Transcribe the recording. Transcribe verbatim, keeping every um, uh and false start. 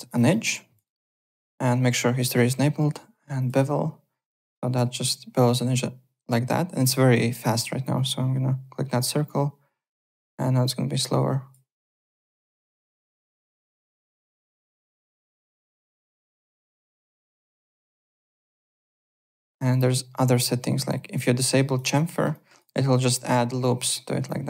an edge and make sure history is enabled and bevel. So that just bevels an edge like that. And it's very fast right now. So I'm going to click that circle and now it's going to be slower. And there's other settings, like if you disable chamfer, it will just add loops to it like that.